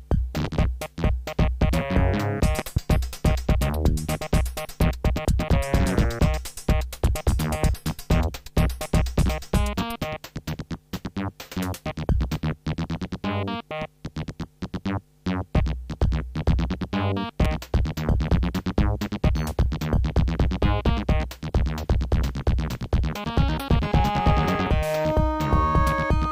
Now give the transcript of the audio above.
(no speech)